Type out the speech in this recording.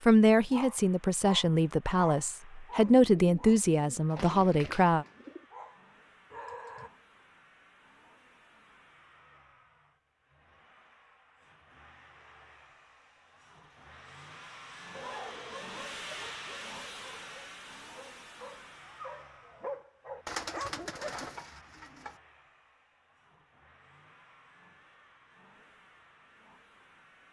From there he had seen the procession leave the palace, had noted the enthusiasm of the holiday crowd.